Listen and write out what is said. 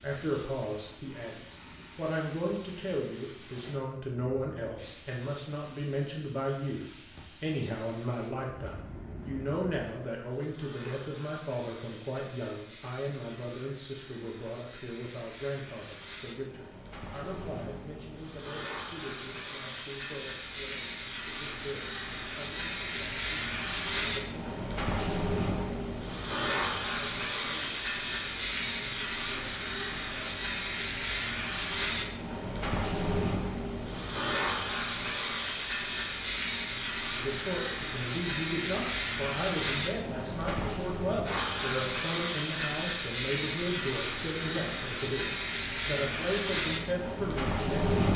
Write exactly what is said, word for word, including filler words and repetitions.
After a pause, he added, "What I'm going to tell you is known to no one else, and must not be mentioned by you, anyhow in my lifetime. You know now that owing to the death of my father when quite young, I and my brother and sister were brought up here with our grandfather, Sir Richard." I replied, mentioning the name repeatedly and asking for an explanation. It was this: on reaching that the story. Indeed, you did not, for I was in bed last night before twelve. There are some in the house and neighborhood who are sitting up as it is. That a place has been kept for me connected